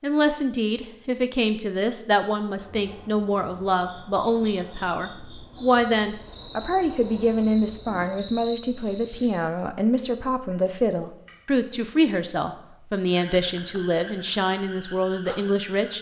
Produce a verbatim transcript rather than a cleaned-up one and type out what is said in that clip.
Unless, indeed, if it came to this, that one must think no more of love, but only of power. Why then, a party could be given in this barn, with Mother to play the piano and Mister Popham the fiddle. Truth to free herself from the ambitions who live and shine in this world of the English rich.